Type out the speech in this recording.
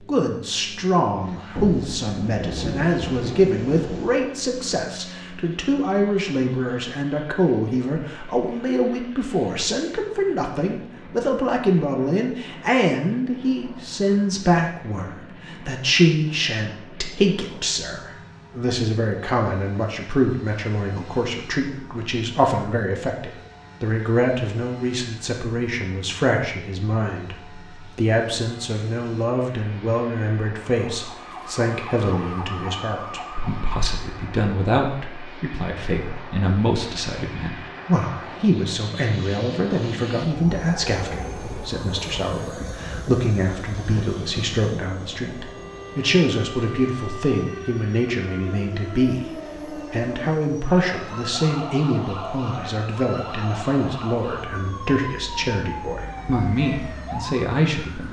Good, strong, wholesome medicine, as was given with great success to 2 Irish labourers and a coal heaver only a week before, sent him for nothing, with a blacking bottle in, and he sends back word that she shan't take it, sir. This is a very common and much approved matrimonial course of treatment, which is often very effective. The regret of no recent separation was fresh in his mind. The absence of no loved and well-remembered face sank heavily into his heart. "Possibly be done without," replied Faber, in a most decided manner. "Well, he was so angry, Oliver, that he forgot even to ask after him," said Mr. Sowerberry, looking after the beadle as he strode down the street. "It shows us what a beautiful thing human nature may be made to be, and how impartial the same amiable qualities are developed in the finest lord and dirtiest charity boy." "My me, and say I should have been